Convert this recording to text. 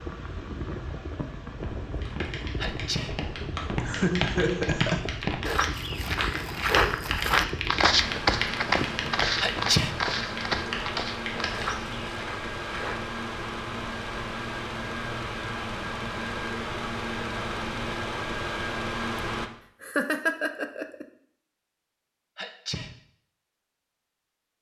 (no speech)